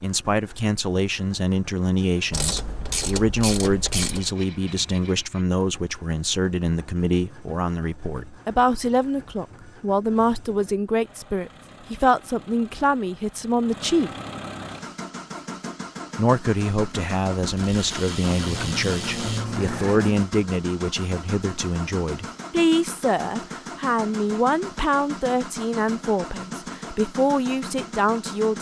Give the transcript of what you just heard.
In spite of cancellations and interlineations, the original words can easily be distinguished from those which were inserted in the committee or on the report. About 11 o'clock, while the master was in great spirits, he felt something clammy hit him on the cheek. Nor could he hope to have, as a minister of the Anglican Church, the authority and dignity which he had hitherto enjoyed. Please, sir, hand me £1.13 and 4 before you sit down to your